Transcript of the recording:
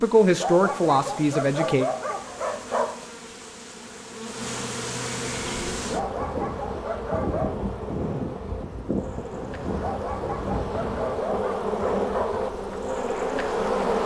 Typical historic philosophies of education.